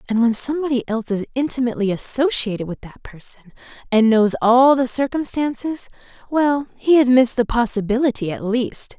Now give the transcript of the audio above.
And when somebody else is intimately associated with that person and knows all the circumstances, well, he admits the possibility at least.